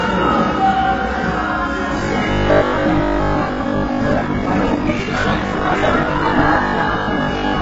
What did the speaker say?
(no speech)